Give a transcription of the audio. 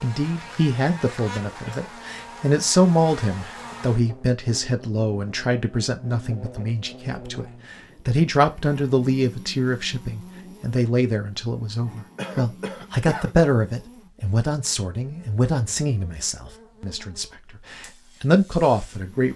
Indeed, he had the full benefit of it, and it so mauled him, though he bent his head low and tried to present nothing but the mangy cap to it, that he dropped under the lee of a tier of shipping, and they lay there until it was over. Well, I got the better of it, and went on sorting, and went on singing to myself, Mr. Inspector, and then cut off at a great